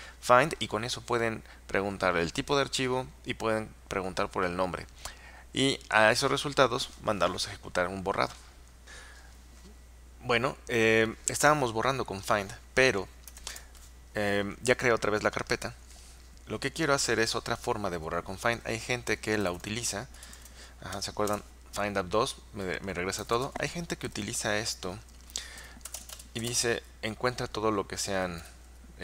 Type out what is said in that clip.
find, y con eso pueden preguntar el tipo de archivo y pueden preguntar por el nombre. Y a esos resultados mandarlos a ejecutar un borrado. Bueno, estábamos borrando con find, pero ya creé otra vez la carpeta. Lo que quiero hacer es otra forma de borrar con find. Hay gente que la utiliza. ¿Se acuerdan? Find up 2 me regresa todo. Hay gente que utiliza esto y dice encuentra todo lo que sean